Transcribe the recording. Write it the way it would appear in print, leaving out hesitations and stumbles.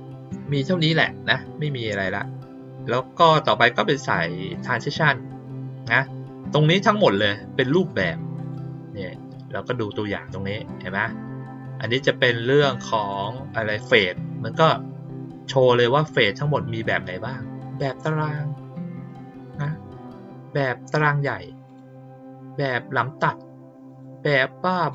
มีเท่านี้แหละนะไม่มีอะไรละแล้วก็ต่อไปก็เป็นใส่ transition นะตรงนี้ทั้งหมดเลยเป็นรูปแบบเนี่ยเราก็ดูตัวอย่างตรงนี้เห็นไหมอันนี้จะเป็นเรื่องของอะไรเฟสมันก็โชว์เลยว่าเฟสทั้งหมดมีแบบไหนบ้างแบบตารางนะแบบตารางใหญ่แบบหลำตัดแบบว่า